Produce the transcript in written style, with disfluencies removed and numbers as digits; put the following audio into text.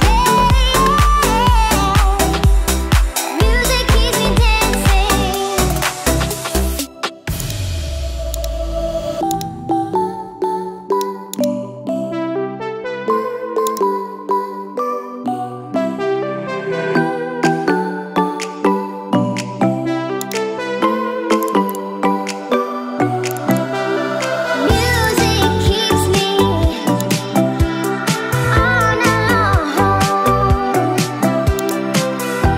(no speech)